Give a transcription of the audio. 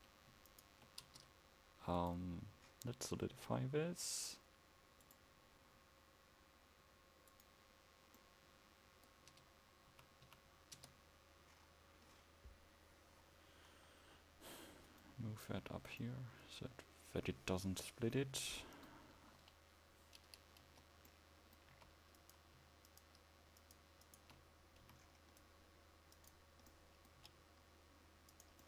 Let's solidify this. Move that up here so that it doesn't split it.